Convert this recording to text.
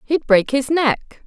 He'd break his neck.